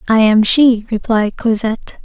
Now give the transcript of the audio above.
"I am she," replied Cosette.